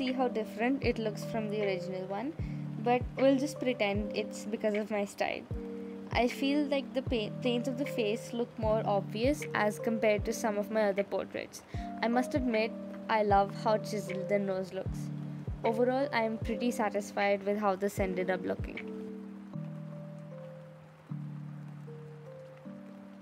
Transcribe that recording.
see how different it looks from the original one, but we'll just pretend it's because of my style. I feel like the planes of the face look more obvious as compared to some of my other portraits. I must admit, I love how chiseled the nose looks. Overall, I am pretty satisfied with how this ended up looking.